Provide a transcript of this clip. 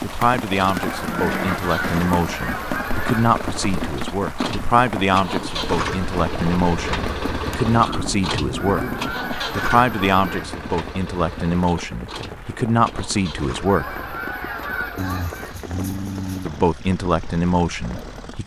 Deprived of the objects of both intellect and emotion, he could not proceed to his work. Deprived of the objects of both intellect and emotion, he could not proceed to his work. Deprived of the objects of both intellect and emotion, he could not proceed to his work. Of both intellect and emotion, he